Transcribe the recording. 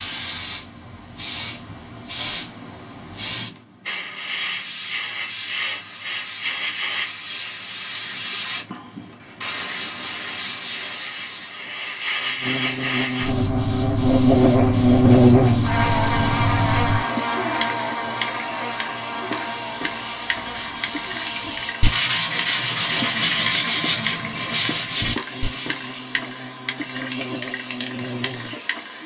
(no speech)